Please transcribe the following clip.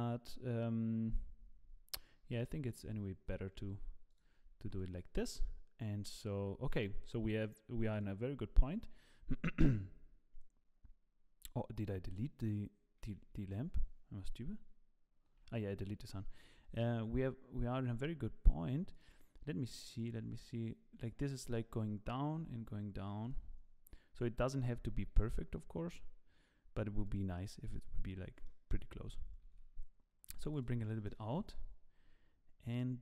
But yeah, I think it's anyway better to do it like this. And so, okay, so we are in a very good point. Oh, did I delete the lamp? Am I stupid? Oh yeah, I deleted the sun. We are in a very good point. Let me see. Like this is like going down and going down. So it doesn't have to be perfect, of course, but it would be nice if it would be like pretty close. So we'll bring a little bit out, and